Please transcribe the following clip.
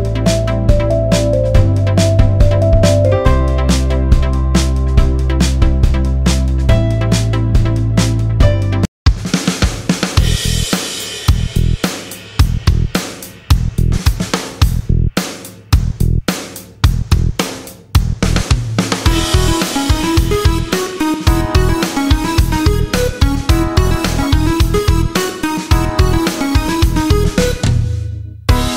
(no speech)